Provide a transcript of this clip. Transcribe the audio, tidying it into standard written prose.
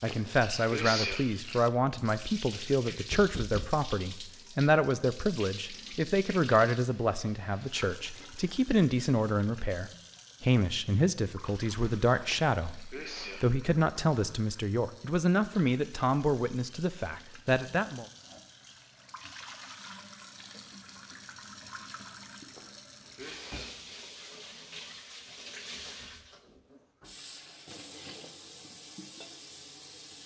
I confess I was rather pleased, for I wanted my people to feel that the church was their property, and that it was their privilege, if they could regard it as a blessing to have the church, to keep it in decent order and repair. Hamish and his difficulties were the dark shadow, though he could not tell this to Mr. York. It was enough for me that Tom bore witness to the fact that at that moment